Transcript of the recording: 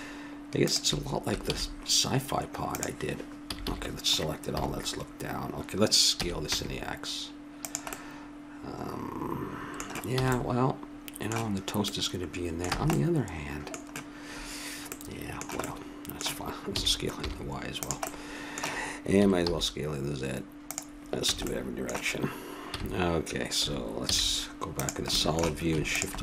I guess it's a lot like the sci-fi pod I did. Okay, let's select it all. Let's look down. Okay, let's scale this in the X. Yeah, well, you know, and the toaster's going to be in there. On the other hand, yeah, well, that's fine. Let's scale in the Y as well. And might as well scale in the Z. Let's do every direction. Okay, so let's go back into solid view and shift